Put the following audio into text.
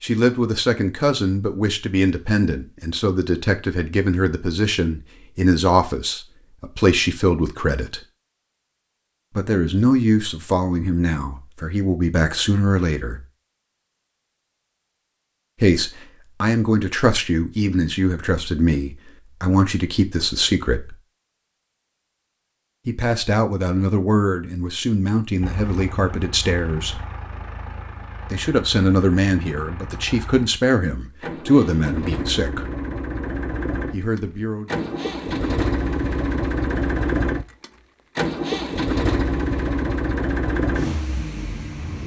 She lived with a second cousin but wished to be independent, and so the detective had given her the position in his office, a place she filled with credit. But there is no use of following him now, for he will be back sooner or later. Case, I am going to trust you even as you have trusted me. I want you to keep this a secret. He passed out without another word and was soon mounting the heavily carpeted stairs. They should have sent another man here, but the chief couldn't spare him, 2 of the men being sick. He heard the bureau...